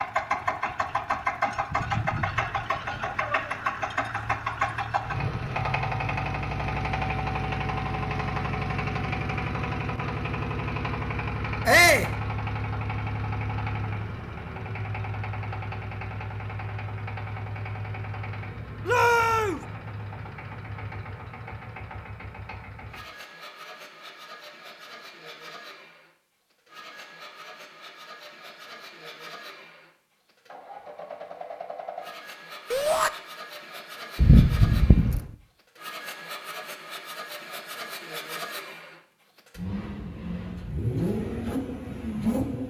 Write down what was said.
(no speech)